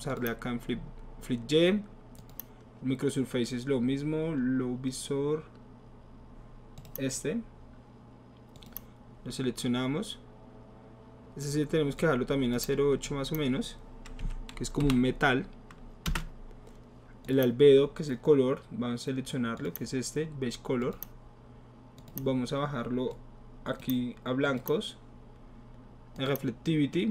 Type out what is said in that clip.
usarle acá en FlipJ. Microsurface es lo mismo, Low Visor, lo seleccionamos. Sí tenemos que dejarlo también a 0.8 más o menos, que es como un metal. El albedo, que es el color, vamos a seleccionarlo, que es beige color. Vamos a bajarlo aquí a blancos. En reflectivity